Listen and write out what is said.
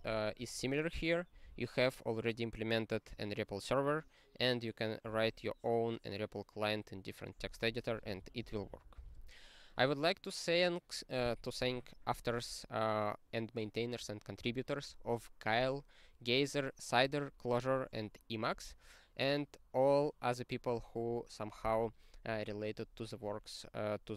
is similar here. You have already implemented an REPL server, and you can write your own REPL client in different text editor, and it will work. I would like to thank authors and maintainers and contributors of Kyle, Geyser, Cider, Clojure, and Emacs, and all other people who somehow related to the works to